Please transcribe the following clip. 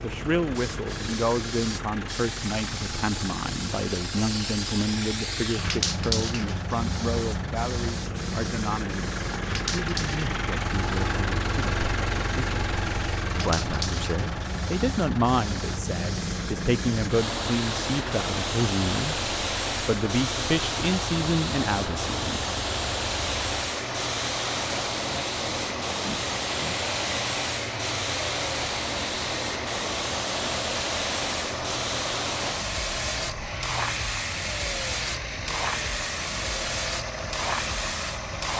The shrill whistle indulged in upon the first night of a pantomime by those young gentlemen with the figure-stick curls in the front row of the gallery are denominated "coups de musique," as we were told to them. What now, monsieur? They did not mind, they said, his taking a good clean seat out occasionally, but the beast fished in season and out of season.